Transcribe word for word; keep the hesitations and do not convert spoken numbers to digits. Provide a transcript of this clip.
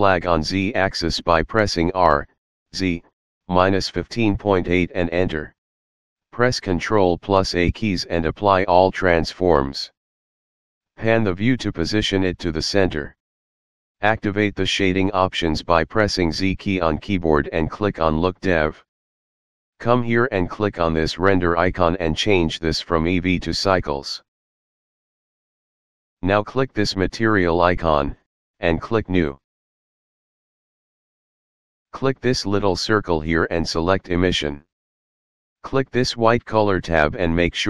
flag on Z-axis by pressing R, Z, minus fifteen point eight and enter. Press Ctrl plus A keys and apply all transforms. Pan the view to position it to the center. Activate the shading options by pressing Z key on keyboard and click on Look Dev. Come here and click on this render icon and change this from E V to cycles. Now click this material icon, and click New. Click this little circle here and select Emission. Click this white color tab and make sure